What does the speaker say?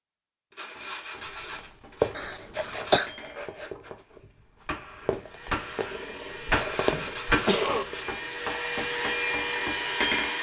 (no speech)